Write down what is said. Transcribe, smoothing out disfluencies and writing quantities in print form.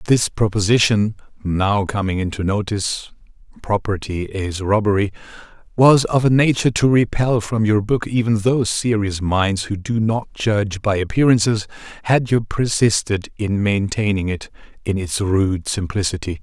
This proposition, now coming into notice, property is robbery, was of a nature to repel from your book even those serious minds who do not judge by appearances, had you persisted in maintaining it in its rude simplicity.